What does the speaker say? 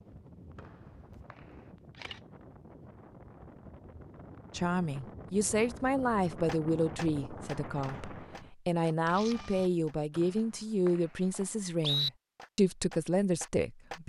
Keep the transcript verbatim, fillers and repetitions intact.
Charming, you saved my life by the willow tree, said the carp, and I now repay you by giving to you the princess's ring. Chief took a slender stick,